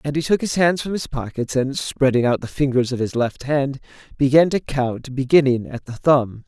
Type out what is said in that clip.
And he took his hands from his pockets and, spreading out the fingers of his left hand, began to count, beginning at the thumb.